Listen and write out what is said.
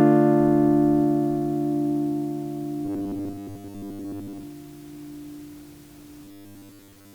(no speech)